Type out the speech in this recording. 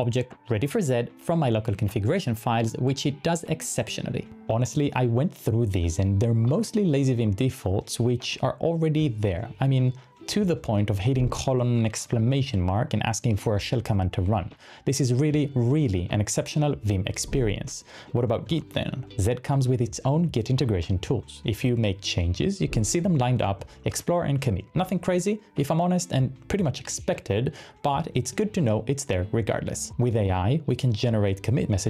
object ready for Z from my local configuration files, which it does exceptionally. Honestly, I went through these and they're mostly LazyVim defaults, which are already there. I mean, to the point of hitting colon exclamation mark and asking for a shell command to run. This is really an exceptional Vim experience. What about Git then? Z comes with its own Git integration tools. If you make changes, you can see them lined up, explore and commit. Nothing crazy, if I'm honest, and pretty much expected, but it's good to know it's there regardless. With AI, we can generate commit messages